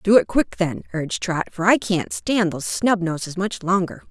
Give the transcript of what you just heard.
"Do it quick then," urged Trot, "for I can't stand those snub noses much longer."